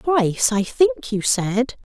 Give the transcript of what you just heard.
Twice, I think you said.